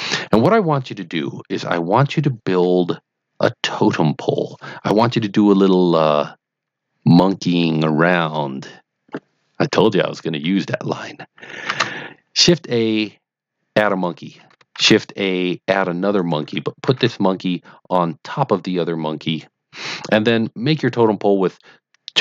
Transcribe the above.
And what I want you to do is I want you to build a totem pole. I want you to do a little monkeying around. I told you I was going to use that line. Shift A, add a monkey. Shift A, add another monkey, but put this monkey on top of the other monkey. And then make your totem pole with